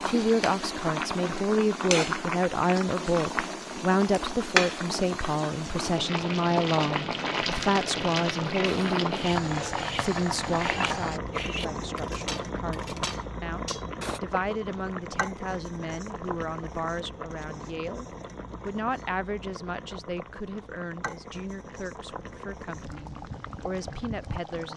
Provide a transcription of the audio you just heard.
2 wheeled ox carts made wholly of wood, without iron or bolt, wound up to the fort from St. Paul in processions a mile long, with fat squaws and whole Indian families sitting squat inside the brick-like structure of the cart. Now, divided among the 10,000 men who were on the bars around Yale, would not average as much as they could have earned as junior clerks with the fur company, or as peanut peddlers